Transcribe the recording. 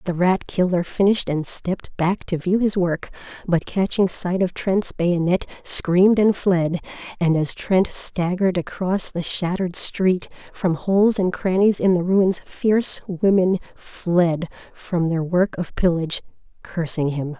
The rat killer finished and stepped back to view his work, but catching sight of Trent's bayonet, screamed and fled, and as Trent staggered across the shattered street, from holes and crannies in the ruins, fierce women fled from their work of pillage, cursing him.